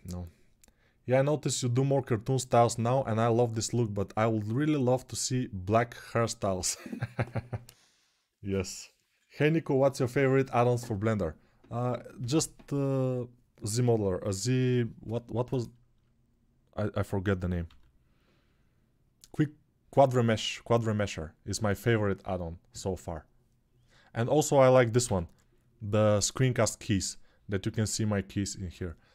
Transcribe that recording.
No. Yeah, I noticed you do more cartoon styles now, and I love this look, but I would really love to see black hairstyles. Yes. Hey Nico, what's your favorite add-ons for Blender? Just ZModeler. What was... I forget the name. Quick Quadremesher is my favorite add-on so far. And also I like this one, the screencast keys, that you can see my keys in here.